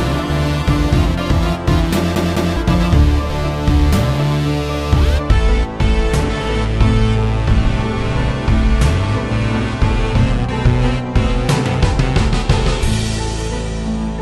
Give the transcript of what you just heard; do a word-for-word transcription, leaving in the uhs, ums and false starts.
(no speech)